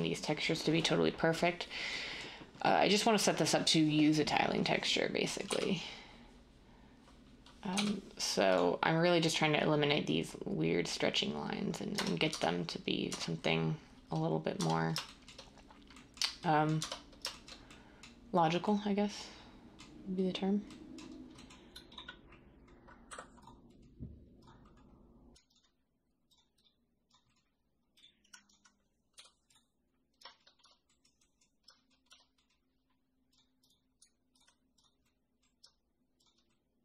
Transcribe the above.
these textures to be totally perfect. I just want to set this up to use a tiling texture, basically. So I'm really just trying to eliminate these weird stretching lines and get them to be something a little bit more logical, I guess would be the term.